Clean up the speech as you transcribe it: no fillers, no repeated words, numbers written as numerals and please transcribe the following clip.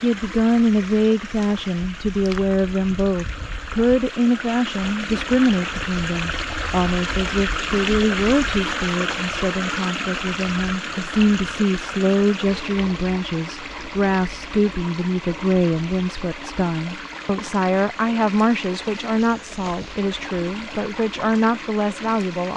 He had begun in a vague fashion to be aware of them both, could, in a fashion, discriminate between them, almost as if they really were two spirits in stubborn conflict within him. He seemed to see slow, gesturing branches, grass stooping beneath a gray and windswept sky. "Oh, sire, I have marshes which are not salt, it is true, but which are not the less valuable